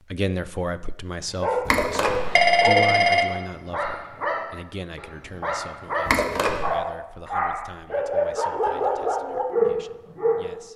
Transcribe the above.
Again, therefore, I put to myself the question, do I or do I not love her? And again, I could return myself no answer, but rather, for the 100th time, I told myself that I detested her. Yes.